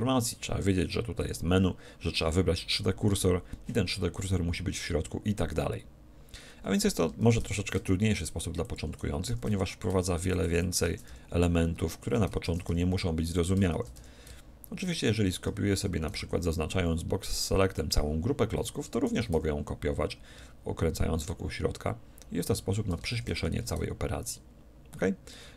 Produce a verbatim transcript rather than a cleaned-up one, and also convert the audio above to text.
informacji. Trzeba wiedzieć, że tutaj jest menu, że trzeba wybrać trzy D kursor i ten trzy D kursor musi być w środku i tak dalej. A więc jest to może troszeczkę trudniejszy sposób dla początkujących, ponieważ wprowadza wiele więcej elementów, które na początku nie muszą być zrozumiałe. Oczywiście, jeżeli skopiuję sobie na przykład zaznaczając box selectem całą grupę klocków, to również mogę ją kopiować, okręcając wokół środka. Jest to sposób na przyspieszenie całej operacji. Okay?